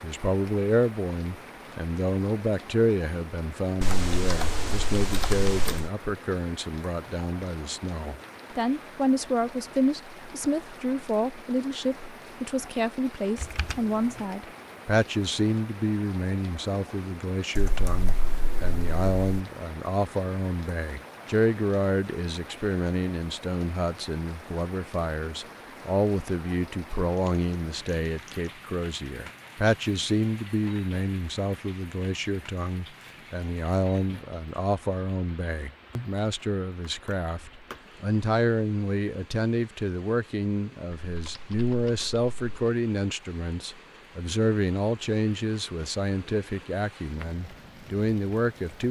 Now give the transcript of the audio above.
is probably airborne, and though no bacteria have been found in the air, this may be carried in upper currents and brought down by the snow. Then, when his work was finished, the smith drew forth a little ship, which was carefully placed on one side. Patches seemed to be remaining south of the glacier tongue and the island and off our own bay. Jerry Garrard is experimenting in stone huts and blubber fires, all with a view to prolonging the stay at Cape Crozier. Patches seem to be remaining south of the glacier tongue and the island and off our own bay. Master of his craft, untiringly attentive to the working of his numerous self-recording instruments, observing all changes with scientific acumen, doing the work of two